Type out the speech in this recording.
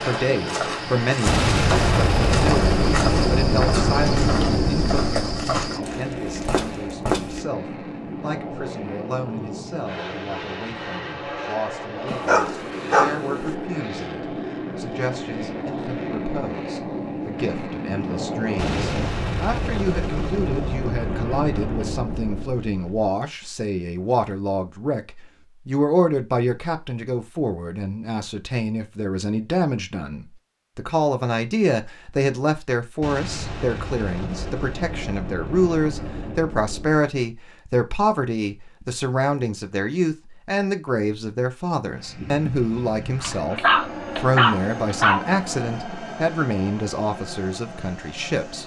for days, for many days. But it held silent, incoherent, endless hours to himself, like a prisoner alone in his cell, walking away from it, lost in the wilderness. There were perfumes in it, suggestions of infinite repose, the gift of endless dreams. After you had concluded you had collided with something floating awash, say a waterlogged wreck, you were ordered by your captain to go forward and ascertain if there was any damage done. The call of an idea, they had left their forests, their clearings, the protection of their rulers, their prosperity, their poverty, the surroundings of their youth, and the graves of their fathers, men who, like himself, thrown there by some accident, had remained as officers of country ships.